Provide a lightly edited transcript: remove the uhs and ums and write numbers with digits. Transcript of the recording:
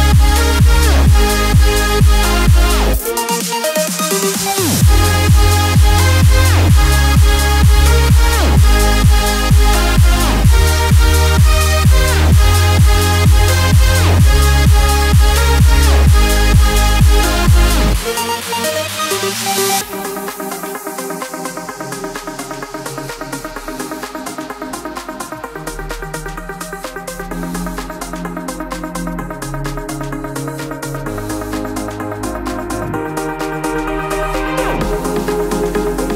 (no speech)